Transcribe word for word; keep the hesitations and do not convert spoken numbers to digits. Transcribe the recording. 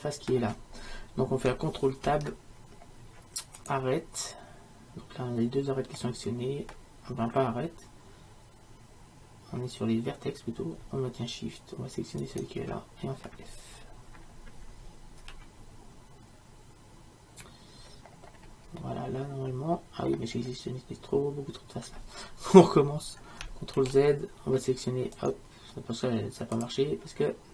face qui est là. Donc on fait un contrôle tab, arrête. Donc là on a les deux arêtes qui sont actionnées, enfin pas arrête. On est sur les vertex plutôt, on maintient shift, on va sélectionner celui qui est là et on va faire F. Voilà, là normalement, ah oui mais j'ai sélectionné trop, beaucoup trop de face là. On recommence, contrôle Z, on va sélectionner, hop, ça n'a pas marché parce que